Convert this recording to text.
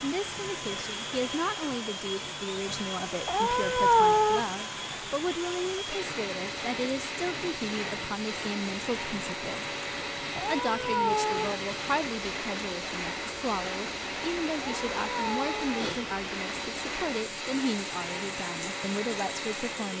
In this invitation, he has not only deduced the original of it from pure platonic love, but would willingly persuade us that it is still continued upon the same mental principle, a doctrine which the world will hardly be credulous enough to swallow, even though he should offer more convincing arguments to support it than he has already done, and with the rights for performing